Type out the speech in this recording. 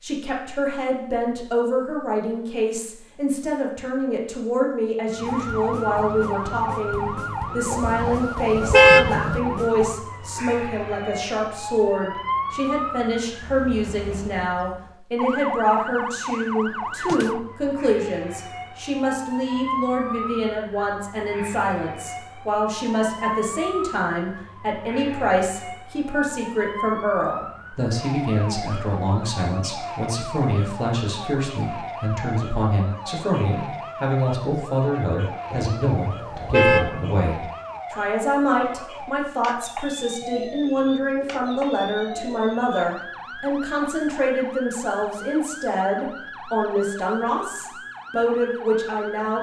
She kept her head bent over her writing case instead of turning it toward me as usual while we were talking. The smiling face, the laughing voice smote him like a sharp sword. She had finished her musings now, and it had brought her to 2 conclusions. She must leave Lord Vivian at once and in silence, while she must at the same time, at any price, keep her secret from Earl. Thus he begins after a long silence, when Sophronia flashes fiercely and turns upon him. Sophronia, having lost both father and mother, has no one to give her away. Try as I might, my thoughts persisted in wandering from the letter to my mother, and concentrated themselves instead on Miss Dunross, motive which I now